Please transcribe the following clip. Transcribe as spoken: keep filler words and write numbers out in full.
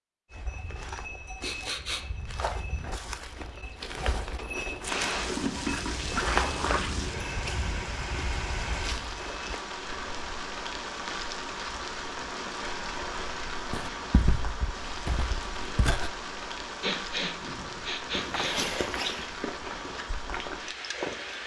(no speech)